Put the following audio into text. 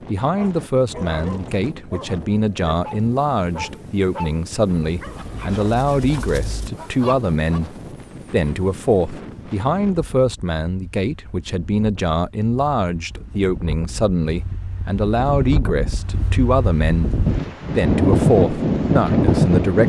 Behind the first man, the gate, which had been ajar, enlarged the opening suddenly, and allowed egress to 2 other men, then to a 4th. Behind the first man, the gate, which had been ajar, enlarged the opening suddenly, and allowed egress to 2 other men, then to a 4th. Darkness in the direction